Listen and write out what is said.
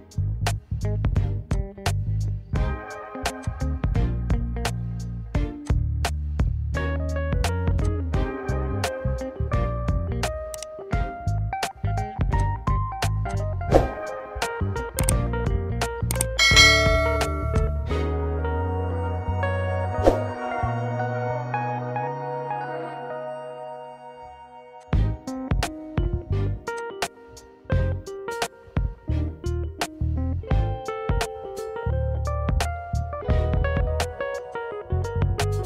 (no speech)